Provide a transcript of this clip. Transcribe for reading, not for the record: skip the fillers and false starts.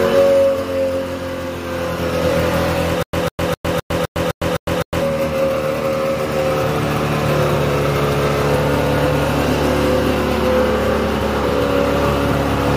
(no speech)